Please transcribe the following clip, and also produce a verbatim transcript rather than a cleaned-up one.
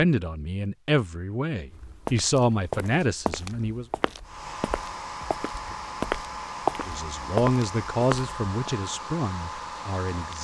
depended on me in every way. He saw my fanaticism, and he was... as long as the causes from which it has sprung are in existence.